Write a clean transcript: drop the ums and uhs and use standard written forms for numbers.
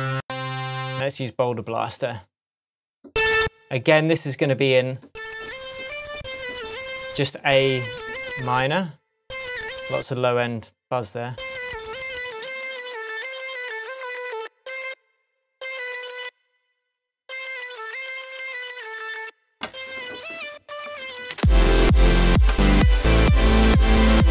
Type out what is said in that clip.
Let's use Boulder Blaster. Again, this is going to be in just A minor. Lots of low end buzz there.